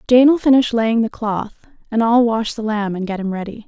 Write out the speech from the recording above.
Jane will finish laying the cloth, and I'll wash the lamb and get him ready.